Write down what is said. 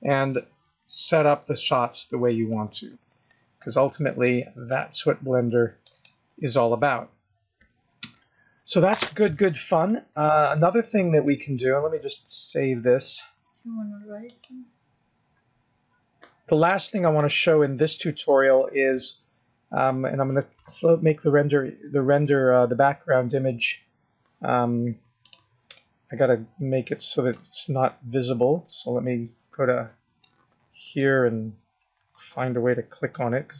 and set up the shots the way you want to, because ultimately that's what Blender is all about. So that's good fun. Another thing that we can do, let me just save this. You want to write some? The last thing I want to show in this tutorial is, and I'm going to make the background image. I got to make it so that it's not visible. So let me go to here and find a way to click on it.